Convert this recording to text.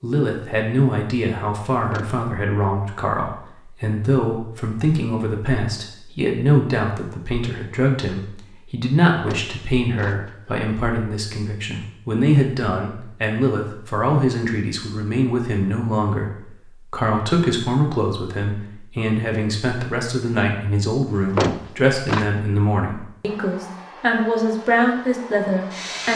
Lilith had no idea how far her father had wronged Carl, and though, from thinking over the past, he had no doubt that the painter had drugged him, he did not wish to pain her by imparting this conviction. When they had done, and Lilith, for all his entreaties, would remain with him no longer, Carl took his former clothes with him, and having spent the rest of the night in his old room, dressed in them in the morning. And was as brown as leather,